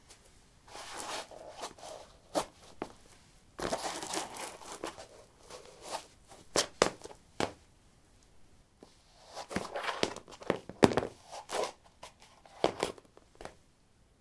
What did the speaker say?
(no speech)